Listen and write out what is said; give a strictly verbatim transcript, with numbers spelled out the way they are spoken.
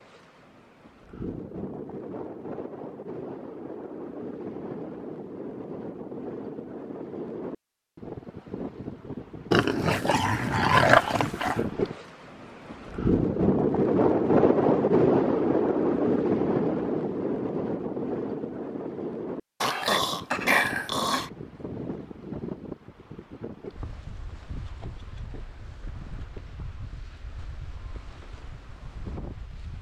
(no speech)